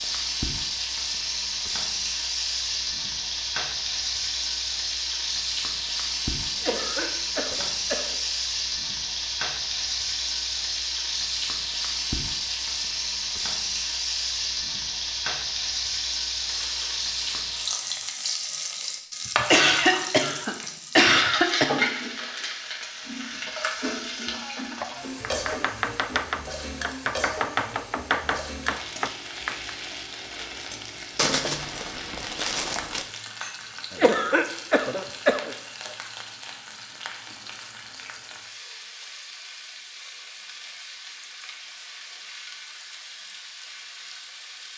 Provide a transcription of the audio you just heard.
(no speech)